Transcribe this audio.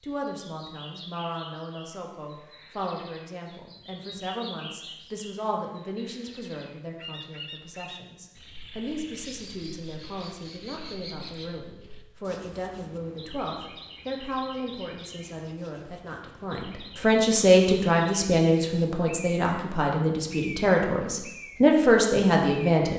Two other small towns, Marano and Osopo, followed her example, and for several months this was all that the Venetians preserved of their continental possessions. And these vicissitudes in their policy did not bring about their ruin, for at the death of Louis XII. Their power and importance in southern Europe had not declined. The French essayed to drive the Spaniards from the points they had occupied in the disputed territories, and at first they had the advantage.